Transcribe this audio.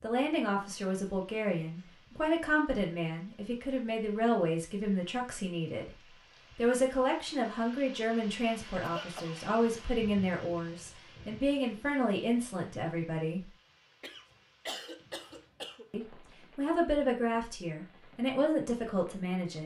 The landing officer was a Bulgarian, quite a competent man if he could have made the railways give him the trucks he needed. There was a collection of hungry German transport officers always putting in their oars and being infernally insolent to everybody. We have a bit of a graft here, and it wasn't difficult to manage it.